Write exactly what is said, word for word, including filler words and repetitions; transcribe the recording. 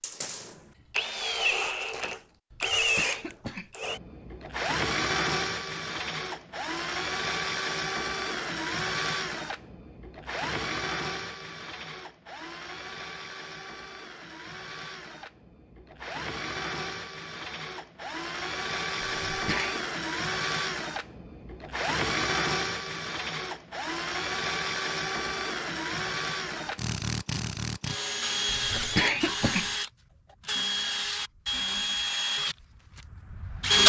(no speech)